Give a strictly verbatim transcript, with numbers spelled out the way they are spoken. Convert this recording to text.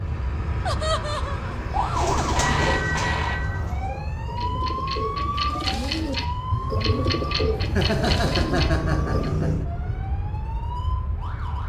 (no speech)